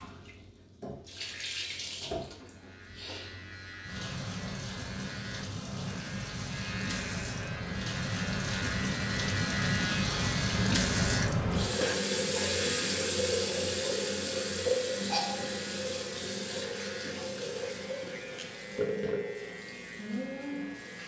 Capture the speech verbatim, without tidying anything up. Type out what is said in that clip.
mm